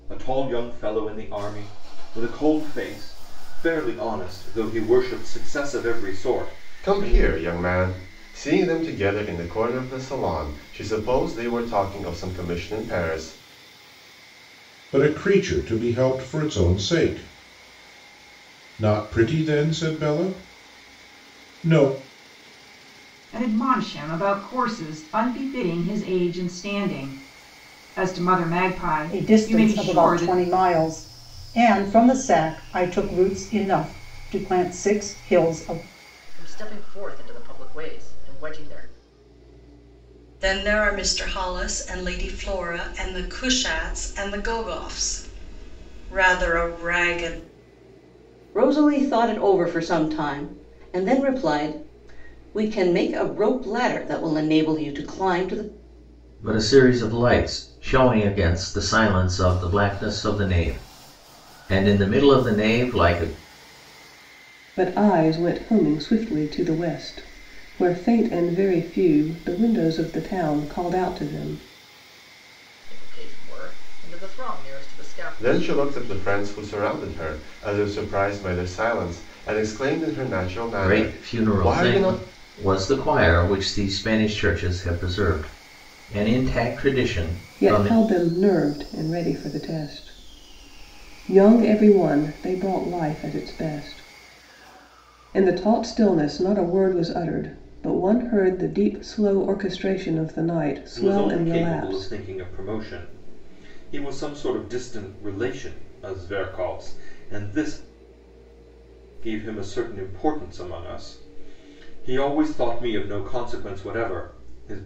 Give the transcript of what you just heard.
a tall young fellow in the army, with a cold face, fairly honest, though he worshipped success of every sort. Come here, young man. Seeing them together in the corner of the salon, she supposed they were talking of some commission in Paris. But a creature to be helped for its own sake. Not pretty, then, said Bella. No. And admonish him about courses unbefitting his age and standing. As to Mother Magpie, a distance of about 20 miles, and from the sack I took roots enough to plant 6 hills of... From stepping forth into the public ways and wedging there. Then there are Mr. Hollis and Lady Flora and the Cushats and the Gogoffs. Rather a ragged... Rosalie thought it over for some time, and then replied, "We can make a rope ladder that will enable you to climb to the..." But a series of lights showing against the silence of the blackness of the nave, and in the middle of the nave like a... But eyes went homing swiftly to the west, where faint and very few the windows of the town called out to them. The throng nearest to the scaffold. Then she looked at the friends who surrounded her, as if surprised by their silence, and exclaimed in her natural manner, "Great funeral thing was the choir which these Spanish churches have preserved, an intact tradition, yet held them nerved and ready for the test. Young every one, they brought life at its best. In the taut stillness not a word was uttered, but one heard the deep, slow orchestration of the night swell and relapse. He was thinking of promotion. He was some sort of distant relation of Zverkov's, and this gave him a certain importance among us. He always thought me of no consequence whatever,